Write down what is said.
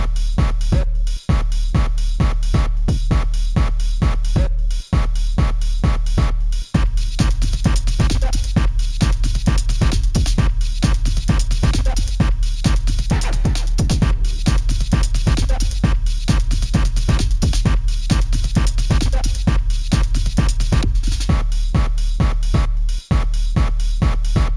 (no speech)